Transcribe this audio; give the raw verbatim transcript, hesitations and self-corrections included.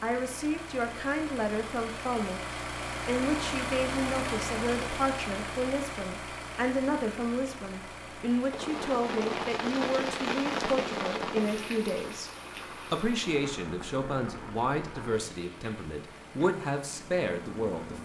I received your kind letter from Falmouth, in which you gave me notice of your departure for Lisbon, and another from Lisbon, in which you told me that you were to leave Portugal in a few days. Appreciation of Chopin's wide diversity of temperament would have spared the world the